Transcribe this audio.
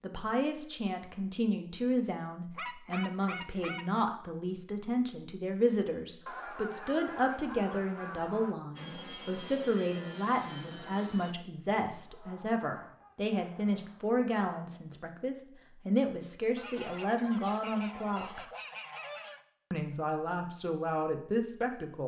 The pious chant continued to resound, and the monks paid not the least attention to their visitors, but stood up together in a double line, vociferating Latin with as much zest as ever. They had finished 4 gallons since breakfast, and it was scarcely 11 gone on the clock. Mornings I laughed so loud at this spectacle